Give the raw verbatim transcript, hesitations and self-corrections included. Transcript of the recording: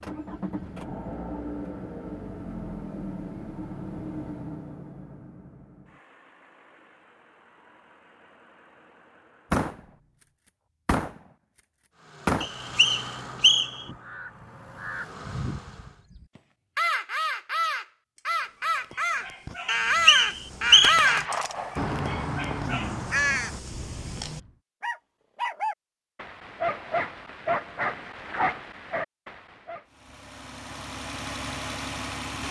(no speech)